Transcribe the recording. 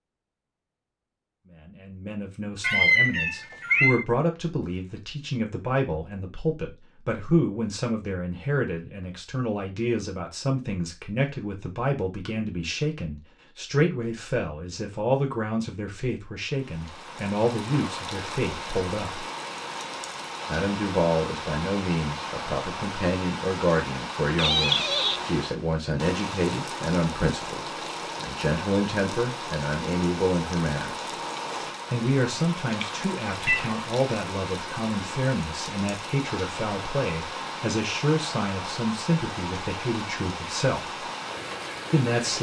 Men and men of no small eminence, who were brought up to believe the teaching of the Bible and the pulpit, but who, when some of their inherited and external ideas about some things connected with the Bible began to be shaken, straightway fell as if all the grounds of their faith were shaken, and all the roots of their faith pulled up. Madame Duval was by no means a proper companion or guardian for a young woman. She was at once uneducated and unprincipled, gentle in temper and unamiable in her manners. And we are sometimes too apt to count all that love of common fairness and that hatred of foul play as a sure sign of some sympathy with the hated truth itself. In that